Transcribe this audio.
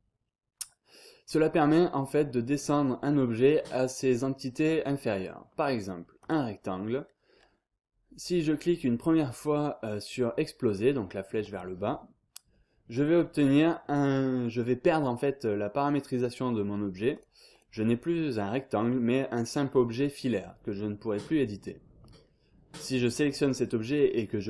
Cela permet en fait de descendre un objet à ses entités inférieures. Par exemple, un rectangle. Si je clique une première fois sur exploser, donc la flèche vers le bas, je vais perdre en fait la paramétrisation de mon objet. Je n'ai plus un rectangle, mais un simple objet filaire que je ne pourrai plus éditer. Si je sélectionne cet objet et que je